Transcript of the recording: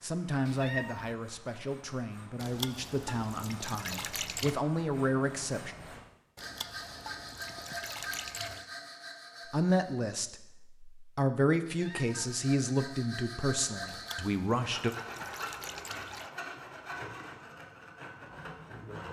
Sometimes I had to hire a special train, but I reached the town on time, with only a rare exception. On that list are very few cases he has looked into personally. We rushed